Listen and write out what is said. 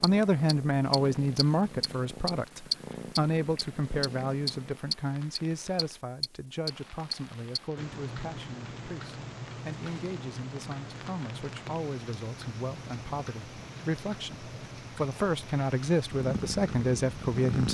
On the other hand, man always needs a market for his product. Unable to compare values of different kinds, he is satisfied to judge approximately according to his passion and caprice, and he engages in dishonest commerce, which always results in wealth and poverty. Reflection. For the first cannot exist without the second, as F. Cuvier himself